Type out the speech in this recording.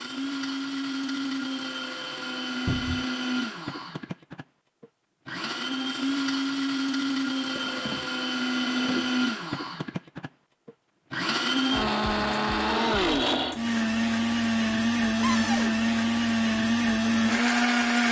(no speech)